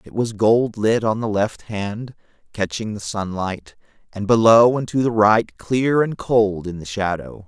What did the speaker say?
It was gold lit on the left hand, catching the sunlight, and below and to the right, clear and cold in the shadow.